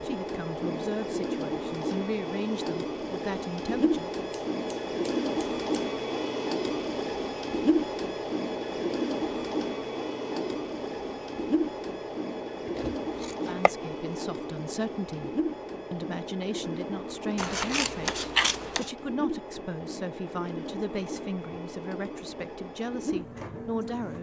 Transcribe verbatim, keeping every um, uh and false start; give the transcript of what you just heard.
She had come to observe situations and rearrange them with that intelligence. Landscape in soft uncertainty, and imagination did not strain to penetrate, but she could not expose Sophie Viner to the base fingerings of a retrospective jealousy, nor Darrow